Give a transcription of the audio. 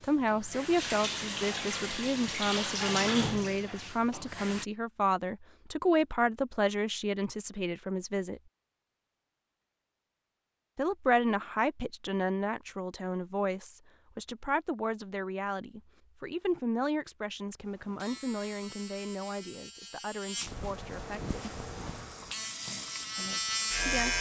Somehow Sylvia felt as if this repeated promise of reminding Kinraid of his promise to come and see her father took away part of the pleasure she had anticipated from his visit. Philip read in a high-pitched and unnatural tone of voice, which deprived the words of their reality, for even familiar expressions can become unfamiliar and convey no ideas if the utterance is forced or affected.